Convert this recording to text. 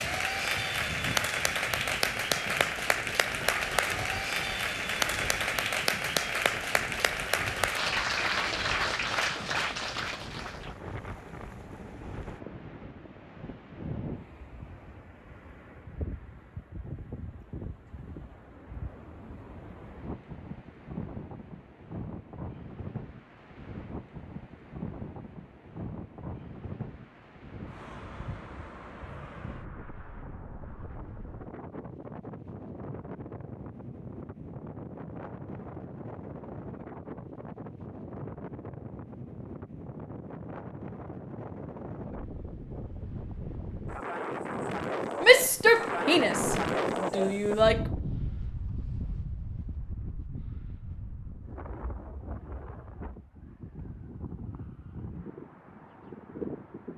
Mr. Penis, do you like...